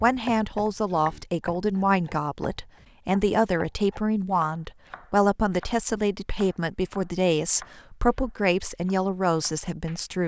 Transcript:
One hand holds aloft a golden wine goblet, and the other a tapering wand, while upon the tessellated pavement before the dais purple grapes and yellow roses have been strewn.